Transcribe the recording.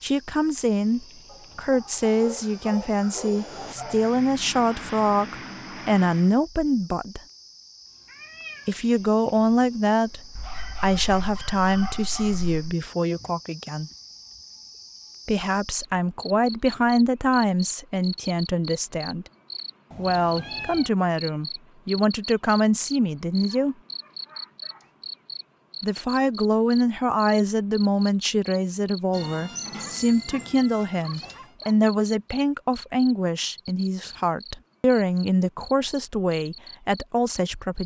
She comes in, curtsies, you can fancy, still in a short frock and an open bud. If you go on like that, I shall have time to seize you before you cock again. Perhaps I'm quite behind the times and can't understand. Well, come to my room. You wanted to come and see me, didn't you? The fire glowing in her eyes at the moment she raised the revolver seemed to kindle him, and there was a pang of anguish in his heart, fearing in the coarsest way at all such propositions.